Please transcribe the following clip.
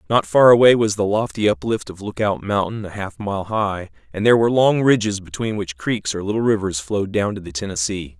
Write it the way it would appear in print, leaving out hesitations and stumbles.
Not far away was the lofty uplift of Lookout Mountain, a half-mile high, and there were long ridges between which creeks or little rivers flowed down to the Tennessee.